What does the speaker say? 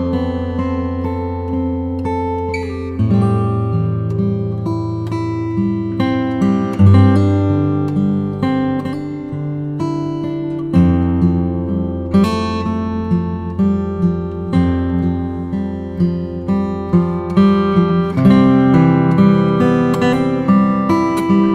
(no speech)